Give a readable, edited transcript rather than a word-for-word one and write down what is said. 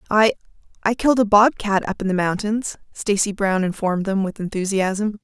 I killed a bobcat up in the mountains, Stacy Brown informed them with enthusiasm.